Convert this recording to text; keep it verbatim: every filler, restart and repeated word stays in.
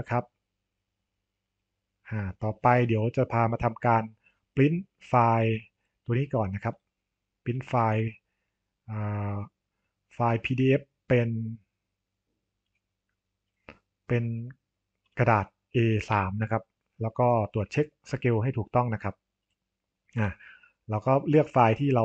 นะครับอ่าต่อไปเดี๋ยวจะพามาทำการปริ้นไฟล์ตัวนี้ก่อนนะครับปริ้นไฟล์อ่าไฟล์ พี ดี เอฟ เป็นเป็นกระดาษ เอ สาม นะครับแล้วก็ตรวจเช็คสเกลให้ถูกต้องนะครับอ่าเราก็เลือกไฟล์ที่เรา